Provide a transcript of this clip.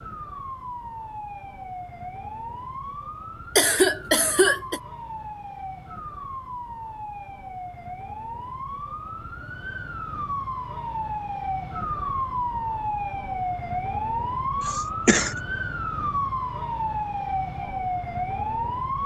(no speech)